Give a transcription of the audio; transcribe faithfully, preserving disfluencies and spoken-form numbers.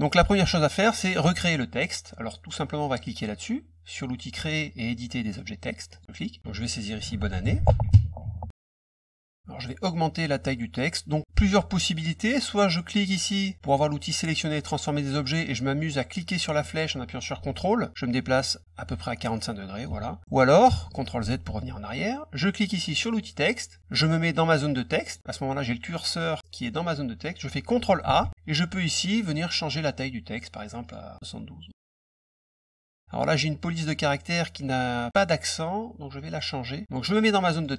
Donc la première chose à faire, c'est recréer le texte. Alors tout simplement, on va cliquer là-dessus, sur l'outil créer et éditer des objets texte. Je clique. Donc je vais saisir ici bonne année. Alors je vais augmenter la taille du texte. Donc plusieurs possibilités, soit je clique ici pour avoir l'outil sélectionner et transformer des objets et je m'amuse à cliquer sur la flèche en appuyant sur contrôle. Je me déplace à peu près à quarante-cinq degrés, voilà. Ou alors, contrôle Z pour revenir en arrière, je clique ici sur l'outil texte, je me mets dans ma zone de texte. À ce moment-là, j'ai le curseur qui est dans ma zone de texte. Je fais contrôle A et je peux ici venir changer la taille du texte, par exemple à soixante-douze. Alors là, j'ai une police de caractère qui n'a pas d'accent, donc je vais la changer. Donc je me mets dans ma zone de